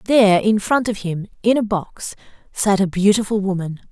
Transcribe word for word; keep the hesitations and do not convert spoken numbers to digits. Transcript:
There, in front of him, in a box, sat a beautiful woman.